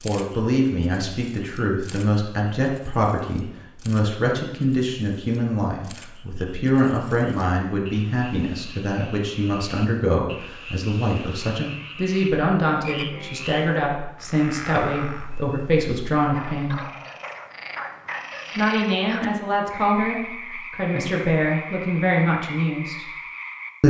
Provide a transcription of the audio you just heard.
For, believe me, I speak the truth, the most abject poverty, the most wretched condition of human life, with a pure and upright mind, would be happiness to that which you must undergo as the wife of such a... Dizzy but undaunted, she staggered up, saying stoutly, though her face was drawn with pain. Naughty Nan, as the lads call her, cried Mr. Bear, looking very much amused.